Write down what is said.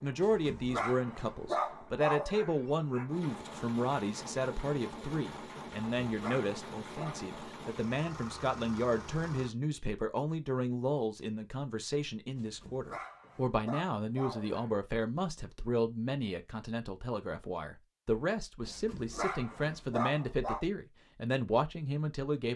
The majority of these were in couples, but at a table one removed from Roddy's sat a party of 3, and Lanyard noticed, or fancied, that the man from Scotland Yard turned his newspaper only during lulls in the conversation in this quarter, for by now the news of the Auber affair must have thrilled many a continental telegraph wire. The rest was simply sifting France for the man to fit the theory, and then watching him until he gave